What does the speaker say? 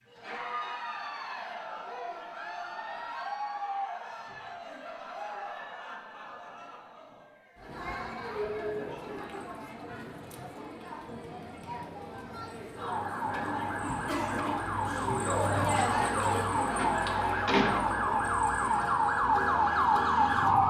(no speech)